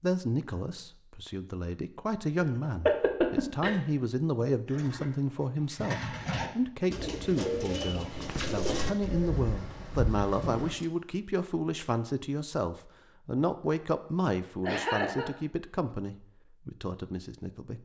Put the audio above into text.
"There's Nicholas," pursued the lady, "quite a young man. It's time he was in the way of doing something for himself. And Kate too, poor girl, without a penny in the world." "Then, my love, I wish you would keep your foolish fancy to yourself, and not wake up my foolish fancy to keep it company," retorted Mrs. Nickleby.